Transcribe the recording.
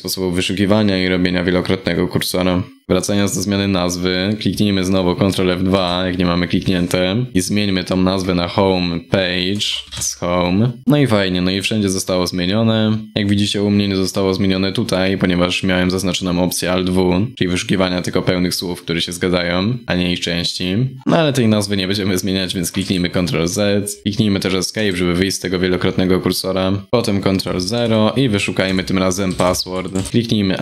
sposobu wyszukiwania i robienia wielokrotnego kursora. Wracając do zmiany nazwy, kliknijmy znowu Ctrl F2, jak nie mamy kliknięte, i zmieńmy tą nazwę na Home Page z Home. No i fajnie, no i wszędzie zostało zmienione. Jak widzicie, u mnie nie zostało zmienione tutaj, ponieważ miałem zaznaczoną opcję Alt-W, czyli wyszukiwania tylko pełnych słów, które się zgadzają, a nie ich części. No ale tej nazwy nie będziemy zmieniać, więc kliknijmy Ctrl Z, kliknijmy też Escape, żeby wyjść z tego wielokrotnego kursora, potem Ctrl 0 i wyszukajmy tym razem password. Kliknijmy